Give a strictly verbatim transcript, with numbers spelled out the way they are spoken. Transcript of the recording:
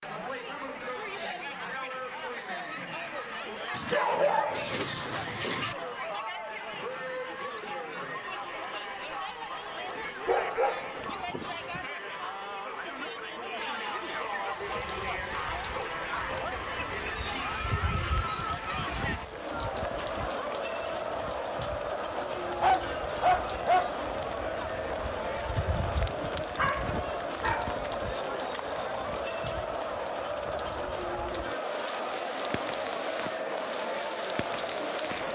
(no speech)